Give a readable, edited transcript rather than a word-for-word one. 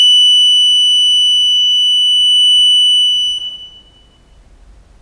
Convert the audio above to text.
(no speech)